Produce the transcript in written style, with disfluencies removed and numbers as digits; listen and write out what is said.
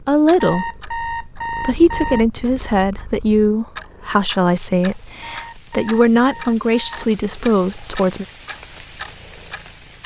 A little. But he took it into his head that you, how shall I say it, that you were not ungraciously disposed towards me.